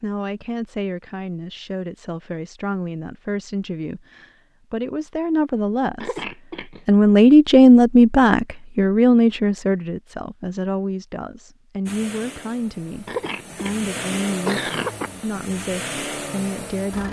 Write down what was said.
No, I can't say your kindness showed itself very strongly in that first interview, but it was there nevertheless. And when Lady Jane led me back, your real nature asserted itself, as it always does. And you were kind to me. Kind of only you could not resist, and yet dared not